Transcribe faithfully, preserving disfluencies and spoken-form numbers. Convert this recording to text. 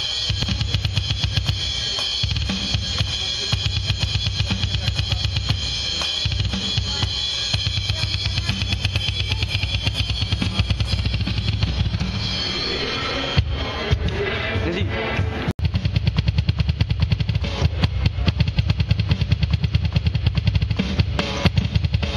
(no speech)